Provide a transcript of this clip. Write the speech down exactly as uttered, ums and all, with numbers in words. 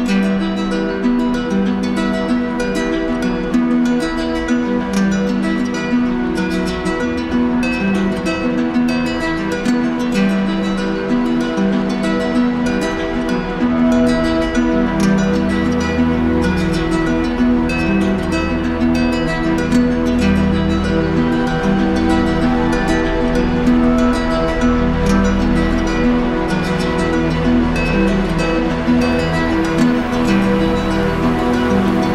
(no speech)